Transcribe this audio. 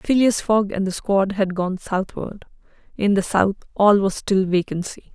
Phileas Fogg and the squad had gone southward. In the south, all was still vacancy.